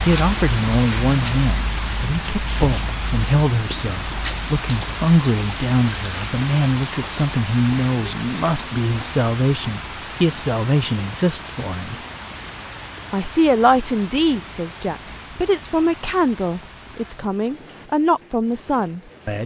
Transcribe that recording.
He had offered her only one hand, but he took both and held her so, looking hungrily down at her as a man looks at something he knows must be his salvation, if salvation exists for him. "I see a light indeed," says Jack, "but it's from a candle. It's coming, and not from the sun."